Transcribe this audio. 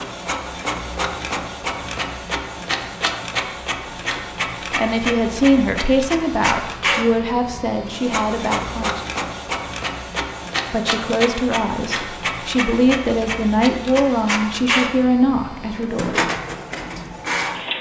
And if you had seen her pacing about, you would have said she had a bad heart. But she closed her eyes. She believed that as the night wore on she should hear a knock at her door.